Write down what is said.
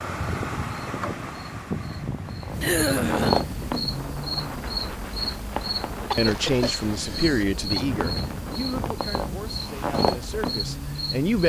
And are changed from the superior to the eager. You look what kind of horses they have in a circus, and you bet